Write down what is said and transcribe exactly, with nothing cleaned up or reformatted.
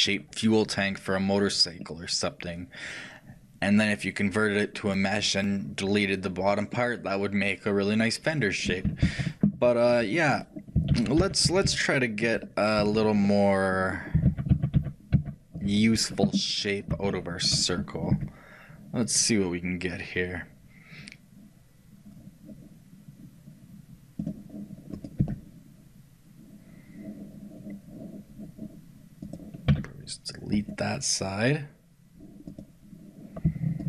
shaped fuel tank for a motorcycle or something. And then if you converted it to a mesh and deleted the bottom part, that would make a really nice fender shape. But uh, yeah, let's let's try to get a little more useful shape out of our circle. Let's see what we can get here. Just delete that side.